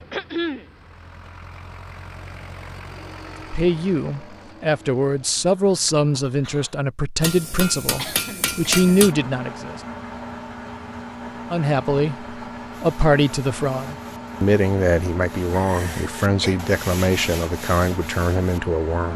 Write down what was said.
Pay you, afterwards, several sums of interest on a pretended principal, which he knew did not exist. Unhappily, a party to the fraud. Admitting that he might be wrong, a frenzied declamation of the kind would turn him into a worm.